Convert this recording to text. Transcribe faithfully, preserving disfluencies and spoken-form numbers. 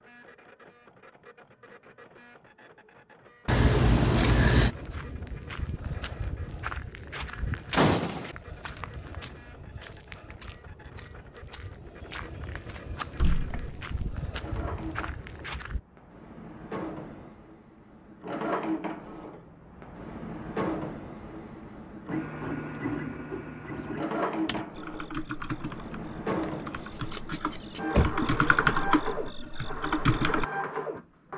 (no speech)